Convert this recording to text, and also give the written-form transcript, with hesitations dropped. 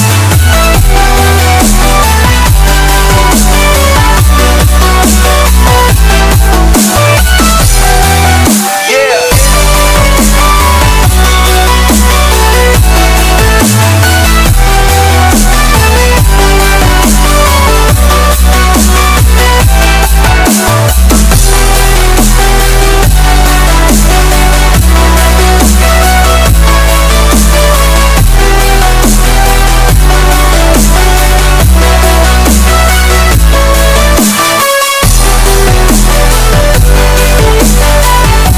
(no speech)